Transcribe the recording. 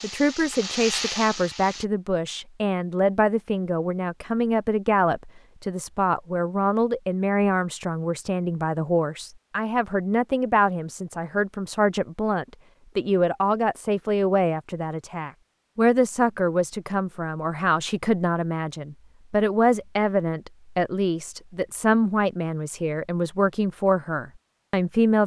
The troopers had chased the Kaffirs back to the bush and, led by the Fingo, were now coming up at a gallop to the spot where Ronald and Mary Armstrong were standing by the horse. "I have heard nothing about him since I heard from Sergeant Blunt that you had all got safely away after that attack." Where the succor was to come from or how she could not imagine, but it was evident, at least, that some white man was here and was working for her. "I'm female